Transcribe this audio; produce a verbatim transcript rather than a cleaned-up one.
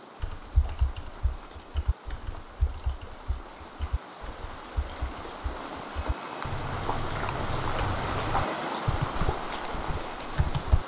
(no speech)